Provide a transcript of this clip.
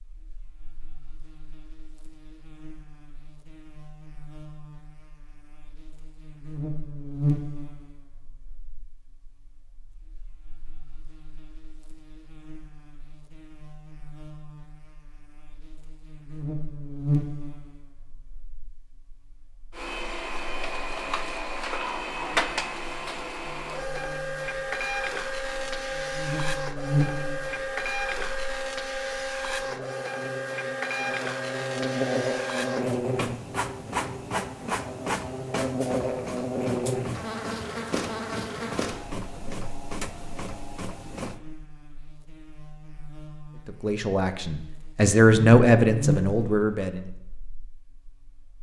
Glacial action, as there is no evidence of an old riverbed in